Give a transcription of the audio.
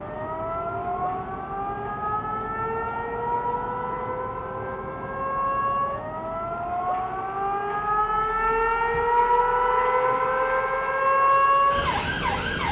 (no speech)